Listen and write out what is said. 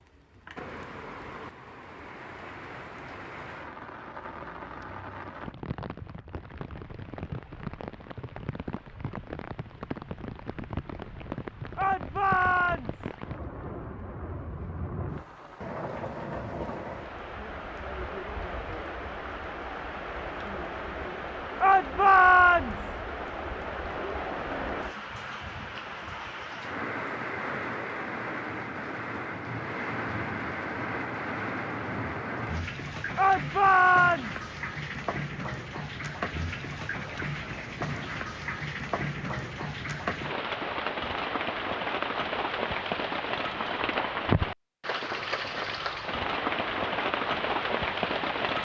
Advance! Advance! Advance!